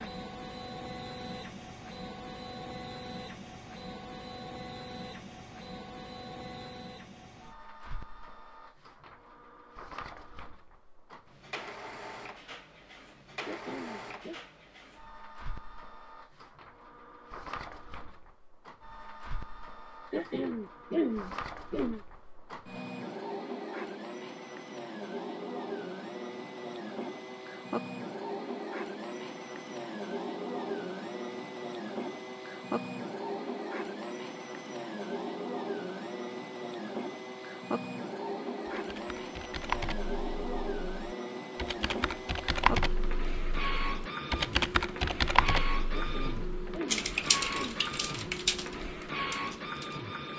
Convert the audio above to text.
(no speech)